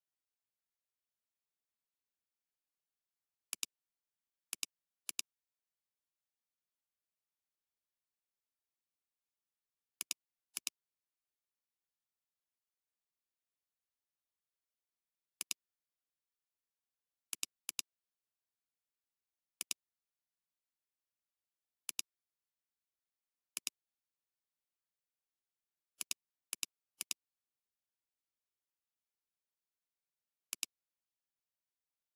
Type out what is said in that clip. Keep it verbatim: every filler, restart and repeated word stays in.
(no speech)